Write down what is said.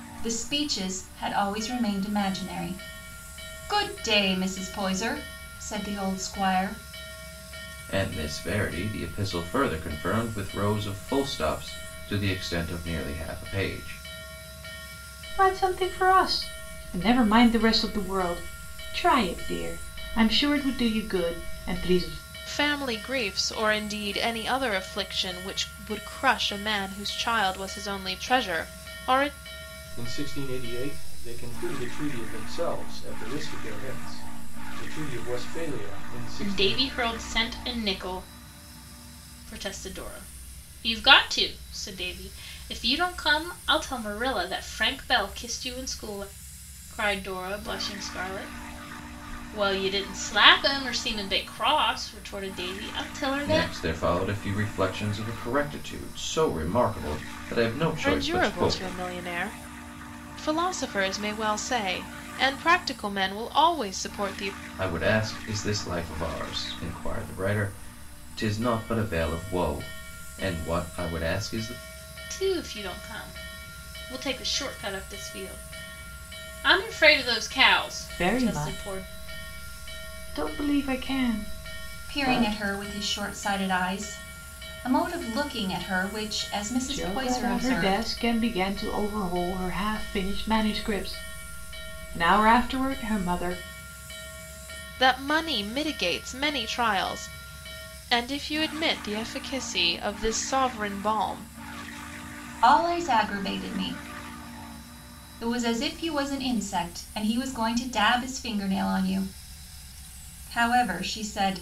The speeches had always remained imaginary. "Good day, Mrs. Poyser," said the old squire. And Miss Verity the epistle further confirmed with rows of full stops to the extent of nearly half a page. "Write something for us, and never mind the rest of the world. Try it, dear. I'm sure it would do you good, and please us." Family griefs, or indeed any other affliction which would crush a man whose child was his only treasure, are it? In 1688 they concluded a treaty of themselves at the risk of their heads. The Treaty of Westphalia in And Davy hurled cent and nickel, protested Dora. "You've got to," said Davy. "If you don't come, I'll tell Marilla that Frank Bell kissed you in school," cried Dora, blushing scarlet. "Well, you didn't slap him or seem a bit cross," retorted Davy. "I'll tell her that." Next there followed a few reflections of a correctitude so remarkable that I have no choice but to quote. To a millionaire. Philosophers may well say, and practical men will always support the... I would ask, is this life of ours? Inquired the writer. 'Tis naught but a veil of woe. And what, I would ask, is the... Two, if you don't come. We'll take the shortcut up this field. I'm afraid of those cows. Very much. Don't believe I can. Peering at her with his short-sighted eyes. A mode of looking at her which, as Mrs. Poyser observed, her desk and began to overhaul her half-finished manuscripts. An hour afterward, her mother. That money mitigates many trials, and if you admit the efficacy of this sovereign balm, always aggravated me. It was as if you was an insect, and he was going to dab his fingernail on you. However, she said,